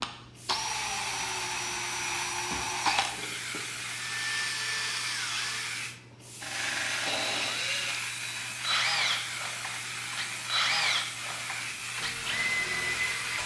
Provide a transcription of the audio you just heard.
(no speech)